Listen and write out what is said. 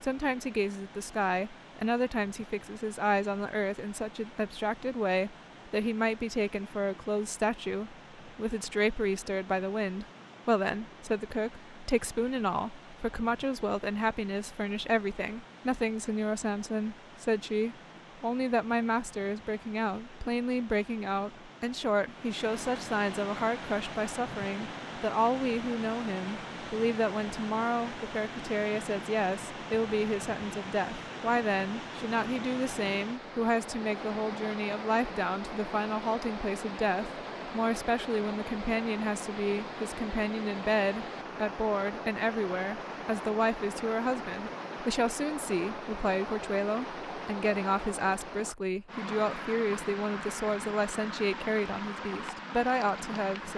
Sometimes he gazes at the sky, and other times he fixes his eyes on the earth in such an abstracted way that he might be taken for a clothed statue, with its drapery stirred by the wind. "Well then," said the cook, "take spoon and all, for Camacho's wealth and happiness furnish everything." "Nothing, Señor Samson," said she, "only that my master is breaking out, plainly breaking out. In short, he shows such signs of a heart crushed by suffering, that all we who know him believe that when tomorrow the fair Quiteria says yes, it will be his sentence of death. Why then, should not he do the same, who has to make the whole journey of life down to the final halting place of death, more especially when the companion has to be his companion in bed, at board, and everywhere, as the wife is to her husband?" "We shall soon see," replied Corchuelo, and getting off his ass briskly, he drew out furiously one of the swords the licentiate carried on his beast. "But I ought to have,"